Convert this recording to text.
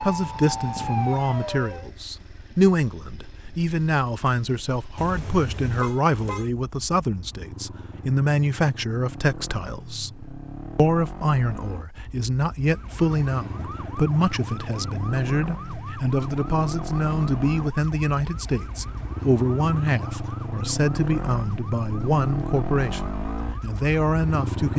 because of distance from raw materials. New England even now finds herself hard pushed in her rivalry with the southern states in the manufacture of textiles. The ore of iron ore is not yet fully known, but much of it has been measured, and of the deposits known to be within the United States, over 1/2 are said to be owned by one corporation, and they are enough to